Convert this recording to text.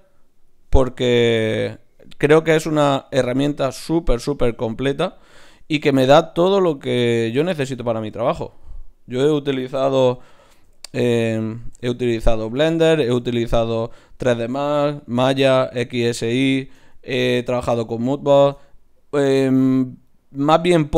porque creo que es una herramienta súper completa y que me da todo lo que yo necesito para mi trabajo. Yo he utilizado Blender, he utilizado 3D Max, Maya, XSI, he trabajado con Moodbus, más bien